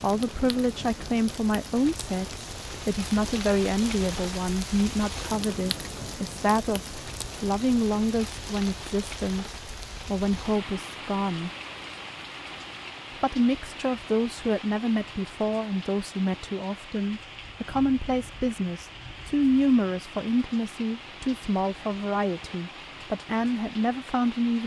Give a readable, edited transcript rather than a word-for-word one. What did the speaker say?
All the privilege I claim for my own sex, it is not a very enviable one, need not covet it, is that of loving longest when existence, or when hope is gone. But a mixture of those who had never met before and those who met too often, a commonplace business, too numerous for intimacy, too small for variety, but Anne had never found an even